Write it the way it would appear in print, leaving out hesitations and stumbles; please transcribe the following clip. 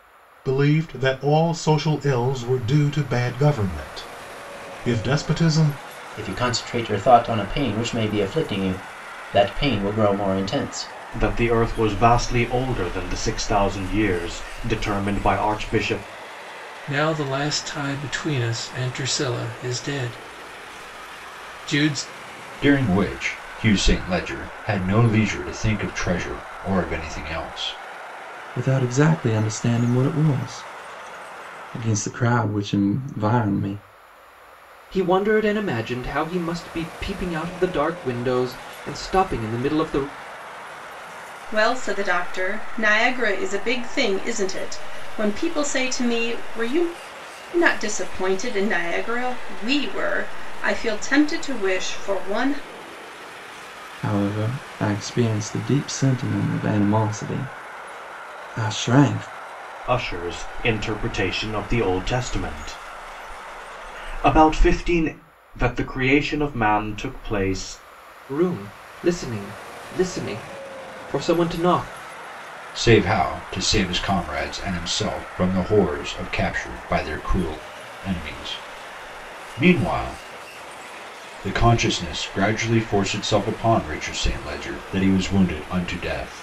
believed that all social ills were due to bad government. If despotism... If you concentrate your thought on a pain which may be afflicting you, that pain will grow more intense. That the earth was vastly older than the 6,000 years determined by Archbishop. Now the last tie between us and Drusilla is dead. Jude's... During which Hugh St. Ledger had no leisure to think of treasure or of anything else. Without exactly understanding what it was, against the crowd which environed me. He wondered and imagined how he must be peeping out of the dark windows and stopping in the middle of the... Well, said the doctor, Niagara is a big thing, isn't it? When people say to me, were you not disappointed in Niagara? We were. I feel tempted to wish for one... However, I experienced a deep sentiment of animosity. I shrank. Usher's interpretation of the Old Testament. About 15... that the creation of man took place. Room. Listening. For someone to knock. Save how to save his comrades and himself from the horrors of capture by their cruel enemies. Meanwhile, the consciousness gradually forced itself upon Richard St. Ledger that he was wounded unto death.